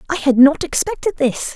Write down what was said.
I had not expected this.